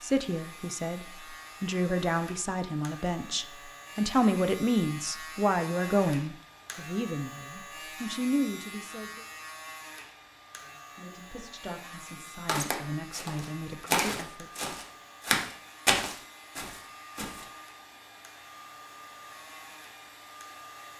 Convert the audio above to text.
"Sit here," he said, and drew her down beside him on a bench, "and tell me what it means, why you are going." "Believe in you, and she knew you to be so good." They went in pitch darkness and silence for the next night and made a greater effort.